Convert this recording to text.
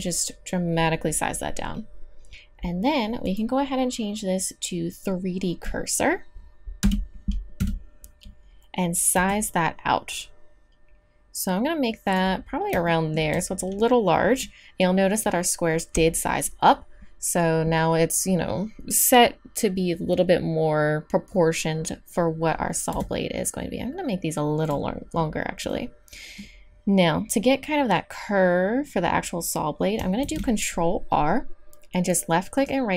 just dramatically size that down. And then we can go ahead and change this to 3D cursor and size that out. So I'm going to make that probably around there, so it's a little large. You'll notice that our squares did size up, so now it's, you know, set to be a little bit more proportioned for what our saw blade is going to be. I'm going to make these a little longer actually. Now to get kind of that curve for the actual saw blade, I'm going to do Control R and just left click and right